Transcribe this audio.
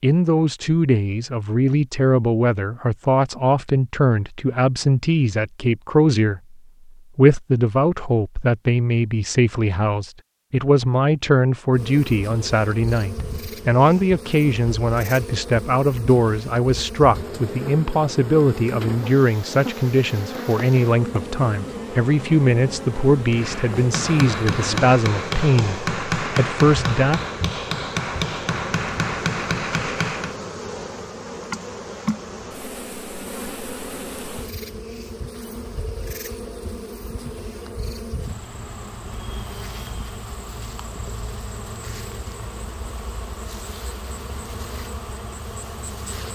In those 2 days of really terrible weather, our thoughts often turned to absentees at Cape Crozier, with the devout hope that they may be safely housed. It was my turn for duty on Saturday night, and on the occasions when I had to step out of doors, I was struck with the impossibility of enduring such conditions for any length of time. Every few minutes the poor beast had been seized with a spasm of pain. At first